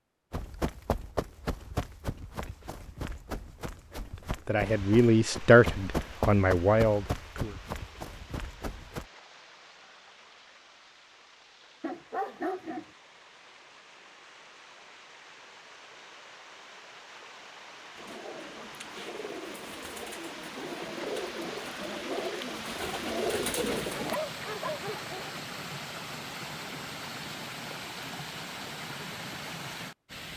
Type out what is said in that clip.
that I had really started on my wild tour.